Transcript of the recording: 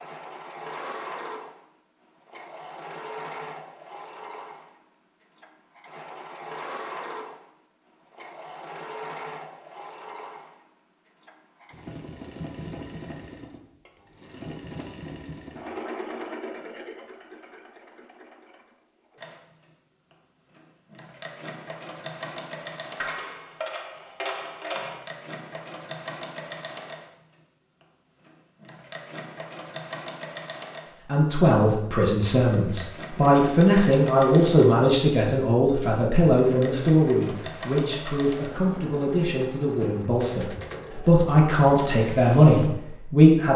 And 12 prison sermons. By finessing, I also managed to get an old feather pillow from the storeroom, which proved a comfortable addition to the wooden bolster. But I can't take their money. We had